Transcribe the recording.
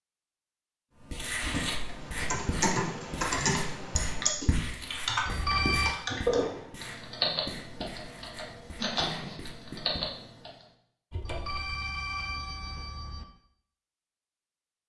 (no speech)